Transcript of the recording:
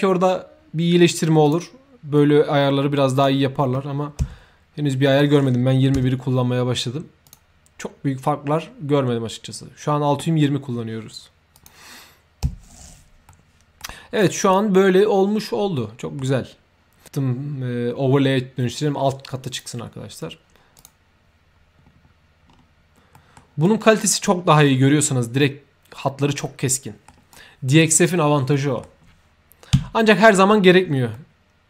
Orada bir iyileştirme olur. Böyle ayarları biraz daha iyi yaparlar ama henüz bir ayar görmedim. Ben 21'i kullanmaya başladım. Çok büyük farklar görmedim açıkçası. Şu an Altium 20 kullanıyoruz. Evet, şu an böyle olmuş oldu. Çok güzel. Overlay'e dönüştürelim. Alt kata çıksın arkadaşlar. Bunun kalitesi çok daha iyi, görüyorsanız direkt hatları çok keskin. DXF'in avantajı o. Ancak her zaman gerekmiyor.